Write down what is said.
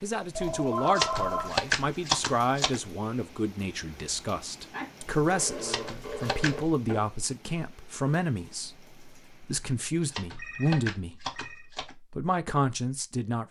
His attitude to a large part of life might be described as one of good-natured disgust. Caresses from people of the opposite camp, from enemies. This confused me, wounded me. But my conscience did not